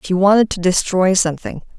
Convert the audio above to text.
He wanted to destroy something.